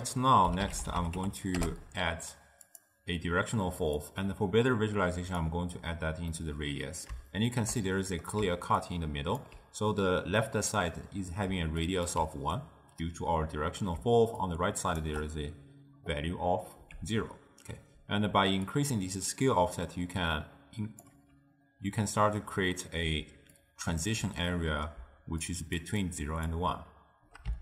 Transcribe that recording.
Now, next, I'm going to add a directional fold, and for better visualization, I'm going to add that into the radius. And you can see there is a clear cut in the middle. So the left side is having a radius of 1 due to our directional fold. On the right side, there is a value of 0. Okay, and by increasing this scale offset, you can start to create a transition area which is between 0 and 1.